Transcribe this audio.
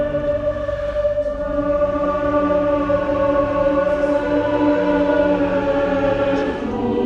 (no speech)